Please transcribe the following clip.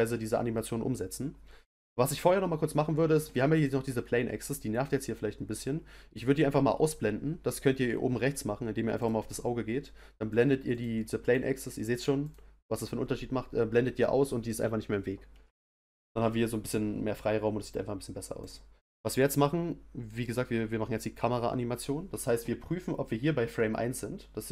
diese Animation umsetzen. Was ich vorher noch mal kurz machen würde, ist, wir haben ja hier noch diese Plane Axis, die nervt jetzt hier vielleicht ein bisschen. Ich würde die einfach mal ausblenden. Das könnt ihr hier oben rechts machen, indem ihr einfach mal auf das Auge geht. Dann blendet ihr diese Plane Axis, ihr seht schon, was das für einen Unterschied macht, blendet ihr aus und die ist einfach nicht mehr im Weg. Dann haben wir hier so ein bisschen mehr Freiraum und es sieht einfach ein bisschen besser aus. Was wir jetzt machen, wie gesagt, wir machen jetzt die Kamera-Animation. Das heißt, wir prüfen, ob wir hier bei Frame 1 sind. Das